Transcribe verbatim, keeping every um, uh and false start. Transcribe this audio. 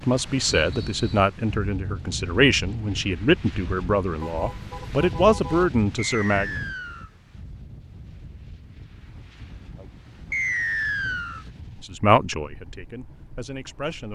It must be said that this had not entered into her consideration when she had written to her brother-in-law, but it was a burden to Sir Magnan. Missus Mountjoy had taken as an expression